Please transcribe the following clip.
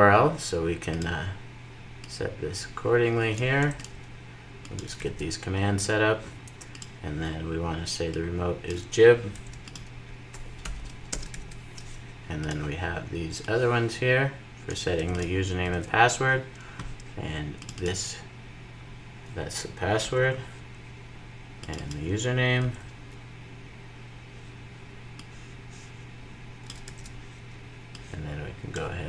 URL, so we can set this accordingly here. We'll just get these commands set up, and then we want to say the remote is Jib, and then we have these other ones here for setting the username and password, and that's the password and the username. And then we can go ahead